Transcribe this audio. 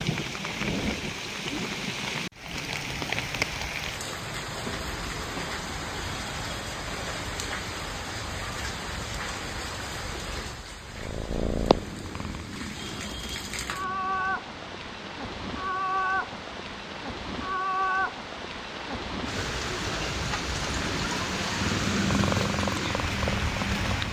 (no speech)